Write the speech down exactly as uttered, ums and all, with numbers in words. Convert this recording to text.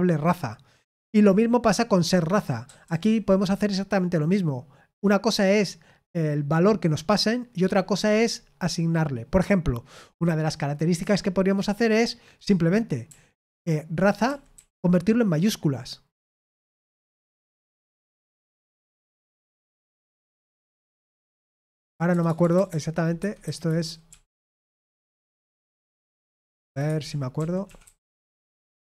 raza. Y lo mismo pasa con ser raza. Aquí podemos hacer exactamente lo mismo. Una cosa es el valor que nos pasen y otra cosa es asignarle. Por ejemplo, una de las características que podríamos hacer es simplemente eh, raza, convertirlo en mayúsculas. Ahora no me acuerdo exactamente, esto es... A ver si me acuerdo.